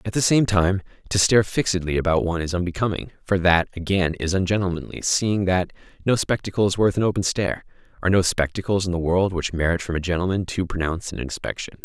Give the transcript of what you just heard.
At the same time, to stare fixedly about one is unbecoming, for that, again, is ungentlemanly, seeing that no spectacle is worth an open stare. Are no spectacles in the world which merit from a gentleman too pronounced an inspection?